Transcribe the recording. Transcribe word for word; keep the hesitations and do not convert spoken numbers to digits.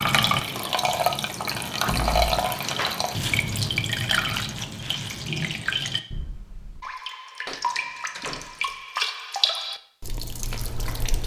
(no speech)